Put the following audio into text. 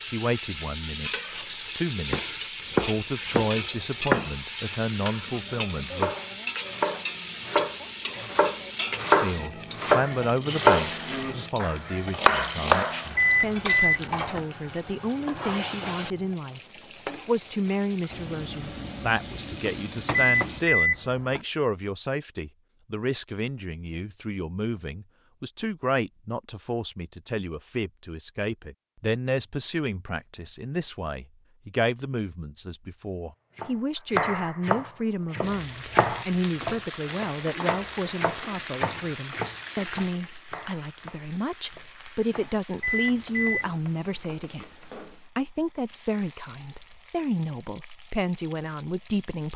She waited 1 minute, 2 minutes, thought of Troy's disappointment at her non-fulfillment of field, clambered over the bank, and followed the original direction. Pansy presently told her that the only thing she wanted in life was to marry Mr. Rosew. That was to get you to stand still and so make sure of your safety. The risk of injuring you through your moving was too great not to force me to tell you a fib to escape it. Then there's pursuing practice in this way. He gave the movements as before. He wished her to have no freedom of mind, and he knew perfectly well that Ralph was an apostle of freedom. Said to me, "I like you very much, but if it doesn't please you, I'll never say it again." "I think that's very kind, very noble," Pansy went on with deepening